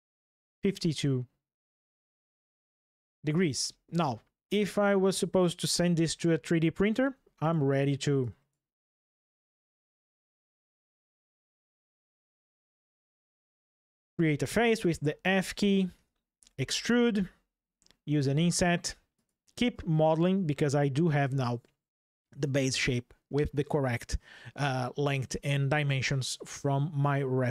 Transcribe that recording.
52 degrees. Now, if I was supposed to send this to a 3D printer, I'm ready to. Create a face with the F key, extrude, use an inset, keep modeling because I do have now the base shape with the correct length and dimensions from my reference.